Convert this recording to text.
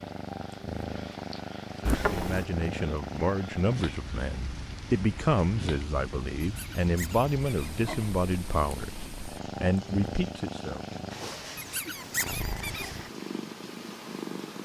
Imagination of large numbers of men. It becomes, as I believe, an embodiment of disembodied powers, and repeats itself.